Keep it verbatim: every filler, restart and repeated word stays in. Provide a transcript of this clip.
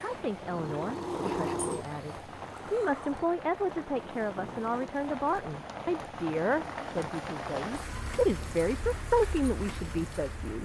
I think, Eleanor, the Treasurer added, we must employ Ethel to take care of us in our return to Barton. My dear, said Missus Lady, it is very provoking that we should be so few.